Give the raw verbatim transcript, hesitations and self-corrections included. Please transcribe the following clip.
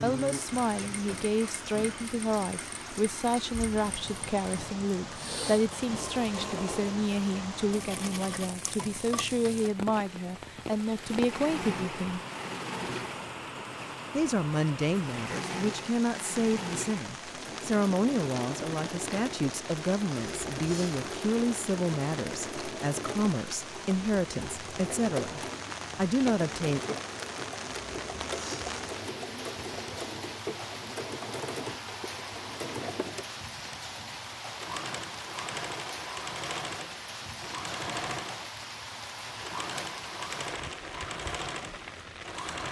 Almost smiling, he gazed straight into her eyes with such an enraptured, caressing look that it seemed strange to be so near him, to look at him like that, to be so sure he admired her, and not to be acquainted with him. These are mundane matters which cannot save the sinner. Ceremonial laws are like the statutes of governments dealing with purely civil matters, as commerce, inheritance, et cetera. I do not obtain